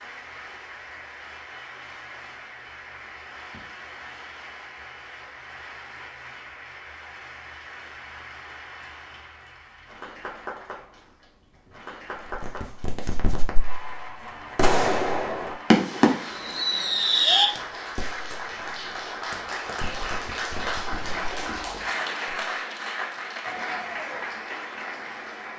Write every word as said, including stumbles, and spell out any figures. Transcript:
(no speech)